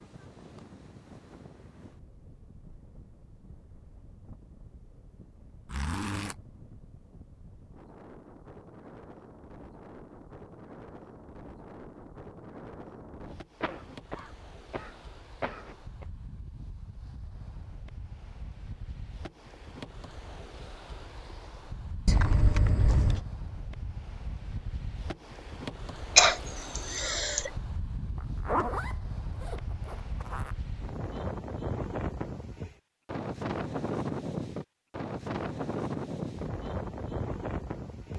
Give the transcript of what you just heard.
(no speech)